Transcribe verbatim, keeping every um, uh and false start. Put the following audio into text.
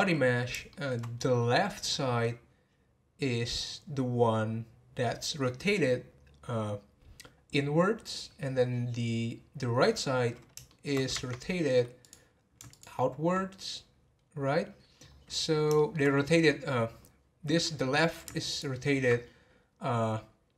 body mesh, uh, the left side is the one that's rotated uh, inwards, and then the the right side is rotated outwards, right? So they rotated uh, this the left is rotated uh,